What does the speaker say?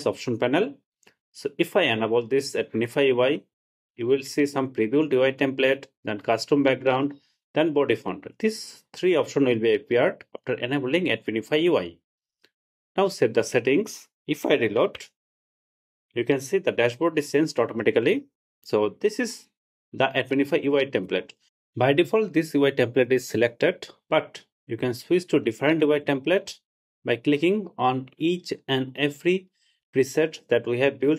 option panel. So if I enable this at Nify UI, you will see some prebuilt UI template, then custom background, then body font. These three options will be appeared after enabling Nify UI. Now save the settings. If I reload, you can see the dashboard is changed automatically. So this is the Nify UI template. By default, this UI template is selected, but you can switch to different UI template by clicking on each and every preset that we have built